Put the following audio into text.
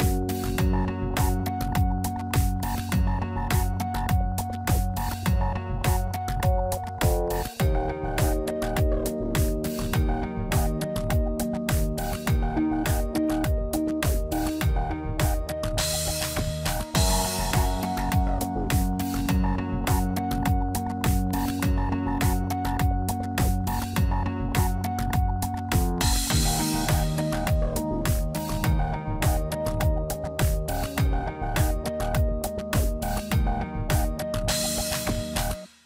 (no speech)